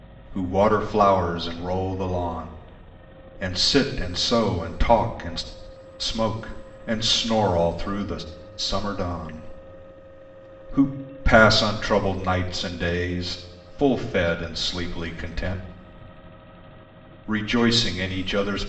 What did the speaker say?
who water flowers and roll the lawn, and sit and sew and talk and smoke and snore all through the summer dawn, who pass untroubled nights and days, full fed and sleepily content, rejoicing in each other's